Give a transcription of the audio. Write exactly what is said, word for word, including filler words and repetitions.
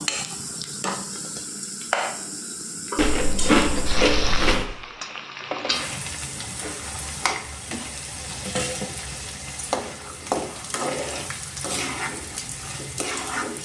(no speech)